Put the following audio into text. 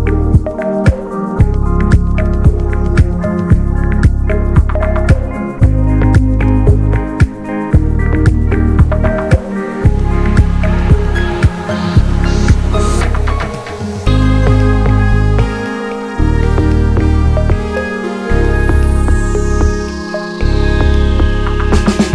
(no speech)